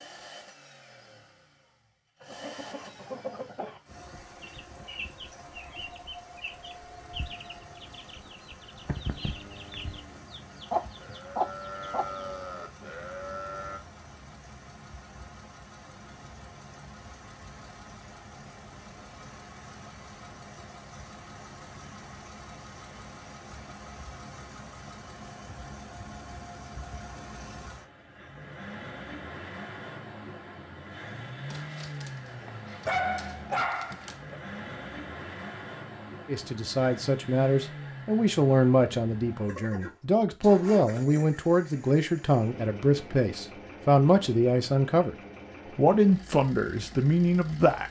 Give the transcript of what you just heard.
To decide such matters, and we shall learn much on the depot journey. The dogs pulled well, and we went towards the glacier tongue at a brisk pace. Found much of the ice uncovered. What in thunder is the meaning of that?